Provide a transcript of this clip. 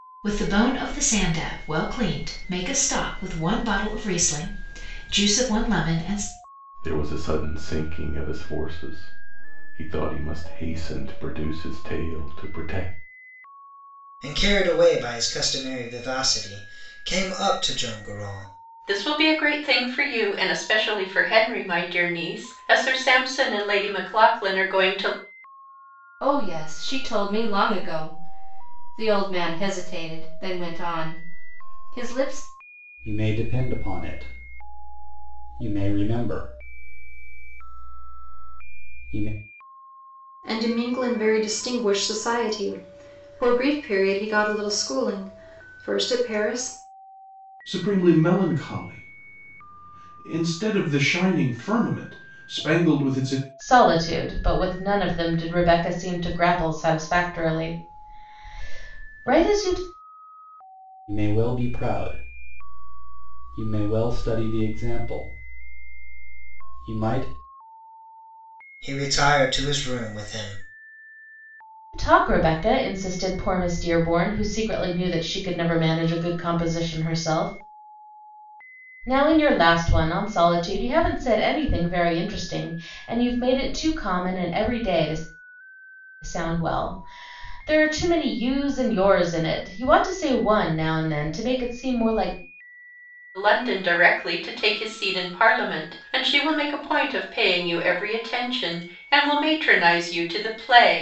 With the bone of the sand dab well cleaned, make a stock with 1 bottle of Riesling, juice of 1 lemon, and... There was a sudden sinking of his forces. He thought he must hasten to produce his tale to protect. And carried away by his customary vivacity, came up to Joan Garral. This will be a great thing for you, and especially for Henry, my dear niece, as Sir Sampson and Lady Maclaughlan are going to... Oh yes, she told me long ago. The old man hesitated, then went on. His lips... You may depend upon it. You may remember. You may... And to mingle in very distinguished society. For a brief period he got a little schooling, first at Paris. Supremely melancholy. Instead of the shining firmament, spangled with its... Solitude, but with none of them did Rebecca seem to grapple satisfactorily. Right as you... You may well be proud. You may well study the example. You might... He retired to his room with him. Talk, Rebecca, insisted poor Miss Dearborn, who secretly knew that she could never manage a good composition herself. Now in your last one, on solitude, you haven't said anything very interesting, and you've made it too common and everyday to sound well. There are too many yous and yours in it. You ought to say one now and then to make it seem more like London directly to take his seat in Parliament, and she will make a point of paying you every attention, and will matronize you to the play.